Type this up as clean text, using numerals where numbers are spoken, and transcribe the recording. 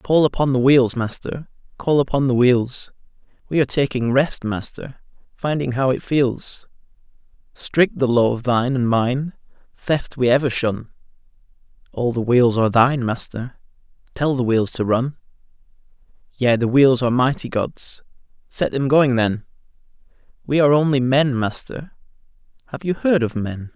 Pull upon the wheels, master. Call upon the wheels. We are taking rest, master, finding how it feels. Strict the law of thine and mine, theft we ever shun. All the wheels are thine, master. Tell the wheels to run. Yea, the wheels are mighty gods. Set them going then. We are only men, master. Have you heard of men?